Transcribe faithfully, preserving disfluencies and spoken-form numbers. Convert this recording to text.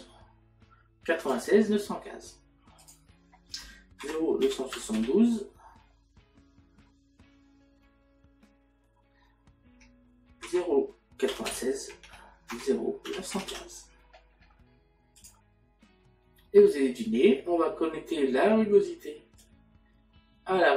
quatre-vingt-seize neuf cent quinze. zéro deux cent soixante-douze. zéro quatre-vingt-seize zéro neuf cent quinze. Et vous avez deviné, on va connecter la rugosité à la